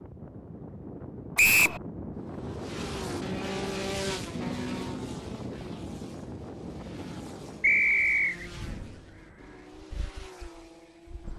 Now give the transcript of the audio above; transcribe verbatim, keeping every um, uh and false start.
(no speech)